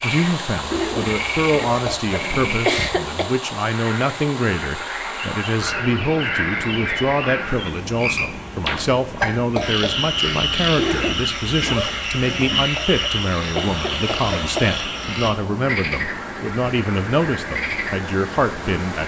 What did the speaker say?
We have found, for the thorough honesty of purpose, than which I know nothing greater, that it has behoved you to withdraw that privilege also. For myself, I know that there is much in my character and disposition to make me unfit to marry a woman of the common stamp. Should not have remembered them, would not even have noticed them, had your heart been at